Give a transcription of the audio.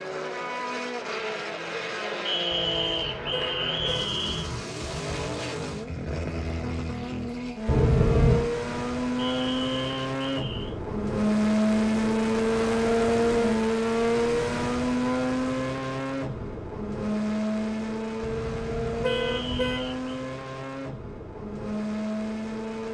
(no speech)